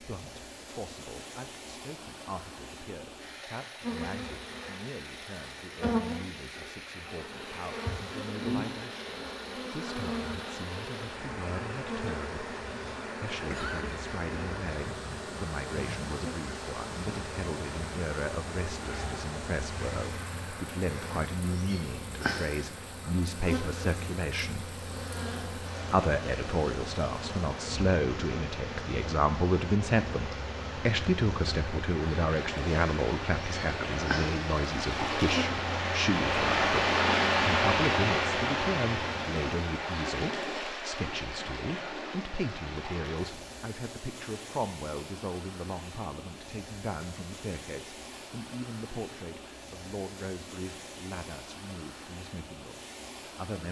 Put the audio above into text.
blunt, forcible, outspoken articles appeared, Churchill's language nearly turned the early maneuvers of 6 important powers into a mobilization. This time it seemed as if the word had turned. Eshley began striding away. The migration was a brief one, but it heralded an era of restlessness in the press world, which lent quite a new meaning to the phrase newspaper circulation. Other editorial staffs were not slow to imitate the example that had been set them. Eshley took a step or two in the direction of the animal and clapped his hands and made noises of fish, shoe, In a couple of minutes he returned, laden with easel, sketches too, and painting materials. I've had the picture of Cromwell dissolving the Long Parliament taken down from the staircase, and even the portrait of Lord Rosebery's ladder removed from the smoking room. Other